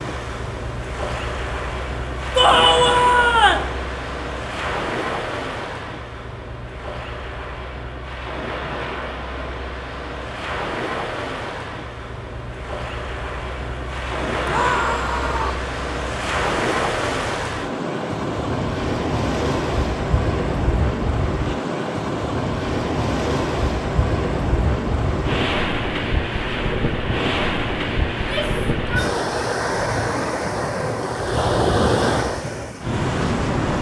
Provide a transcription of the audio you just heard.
Forward!